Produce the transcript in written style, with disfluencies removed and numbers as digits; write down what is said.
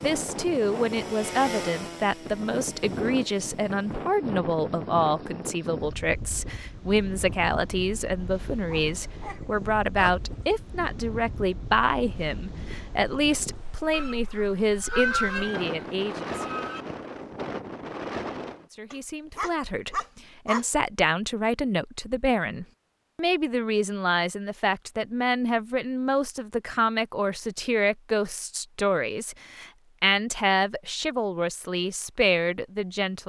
This too, when it was evident that the most egregious and unpardonable of all conceivable tricks, whimsicalities, and buffooneries were brought about, if not directly by him, at least plainly through his intermediate agency. He seemed flattered, and sat down to write a note to the Baron. Maybe the reason lies in the fact that men have written most of the comic or satiric ghost stories, and have chivalrously spared the gentle